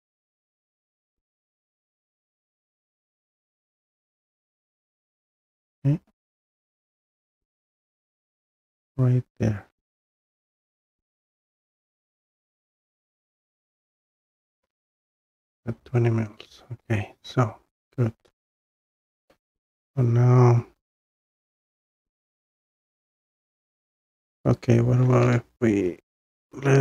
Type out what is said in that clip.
Okay. Right there. At 20 mils. Okay, so good. So now, okay, what about if we let